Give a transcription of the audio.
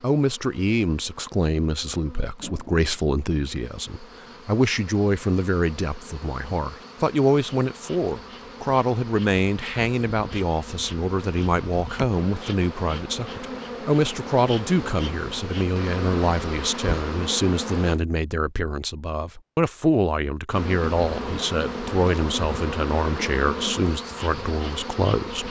"Oh, Mr. Eames," exclaimed Mrs. Lupex, with graceful enthusiasm, "I wish you joy from the very depth of my heart. Thought you always went at 4. Caudle had remained hanging about the office in order that he might walk home with the new private secretary. "Oh, Mr. Caudle, do come here," said Amelia in her liveliest tone, as soon as the men had made their appearance above. "What a fool I am to come here at all," he said, throwing himself into an armchair as soon as the front door was closed.